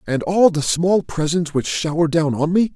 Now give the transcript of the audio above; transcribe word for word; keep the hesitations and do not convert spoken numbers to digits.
and all the small presents which showered down on me?